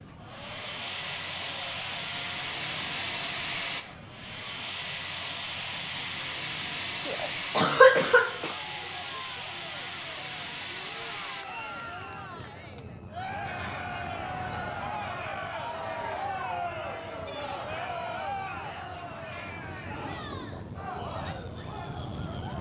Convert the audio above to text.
(no speech)